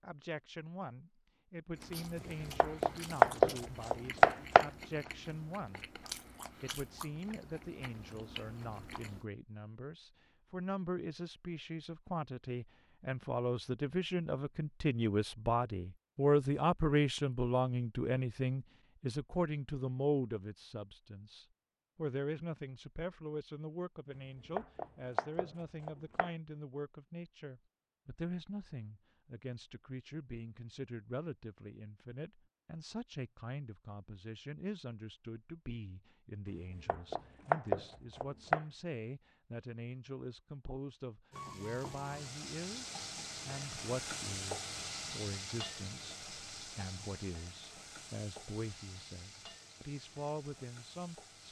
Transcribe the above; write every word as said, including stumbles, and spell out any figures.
Objection one. It would seem that angels do not assume bodies. Objection one. It would seem that the angels are not in great numbers, for number is a species of quantity, and follows the division of a continuous body. For the operation belonging to anything is according to the mode of its substance. For there is nothing superfluous in the work of an angel, as there is nothing of the kind in the work of nature. But there is nothing against a creature being considered relatively infinite, and such a kind of composition is understood to be in the angels. And this is what some say, that an angel is composed of whereby he is, and what is, or existence, and what is, as Boethius says. These fall within some